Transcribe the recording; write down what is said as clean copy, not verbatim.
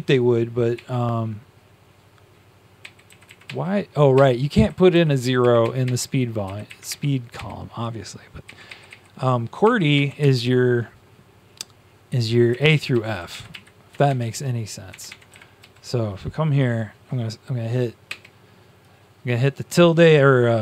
they would, but why? Oh, right. You can't put in a 0 in the speed column, obviously. But QWERTY is your A through F, if that makes any sense. So if we come here, I'm gonna hit the tilde or